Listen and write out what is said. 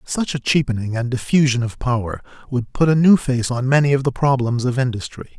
Such a cheapening and diffusion of power would put a new face on many of the problems of industry.